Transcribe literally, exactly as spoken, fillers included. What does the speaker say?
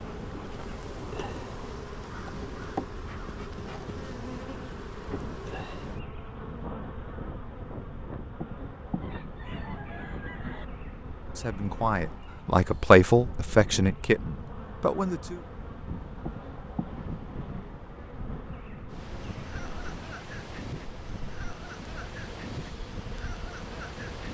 Had been quiet, like a playful, affectionate kitten. But when the two...